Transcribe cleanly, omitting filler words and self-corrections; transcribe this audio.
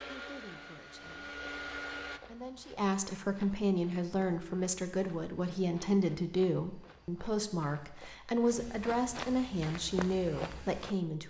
And then she asked if her companion had learned from Mr. Goodwood what he intended to do, and postmark, and was addressed in a hand she knew that came into